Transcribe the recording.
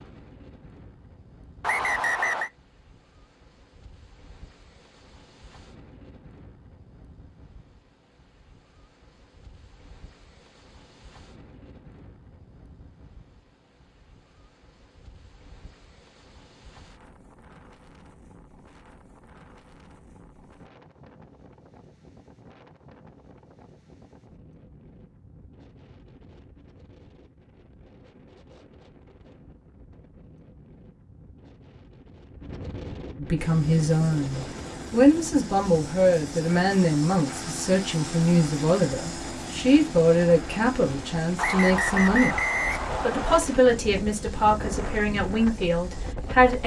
Become his own. When Mrs. Bumble heard that a man named Monks was searching for news of Oliver, she thought it a capital chance to make some money. But the possibility of Mr. Parker's appearing at Wingfield had